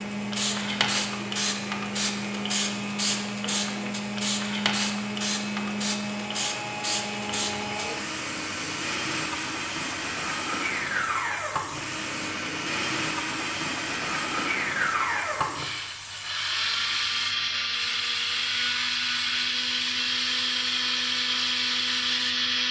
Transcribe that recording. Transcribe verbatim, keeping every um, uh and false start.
(no speech)